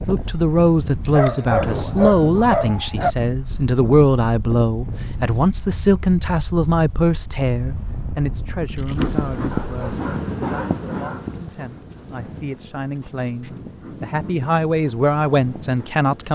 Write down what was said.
Look to the rose that blows about us, Lo, laughing she says, into the world I blow, At once the silken tassel of my purse tear, And its treasure on the garden throw. Thus with mock content I see it shining plain, The happy highways where I went, And cannot come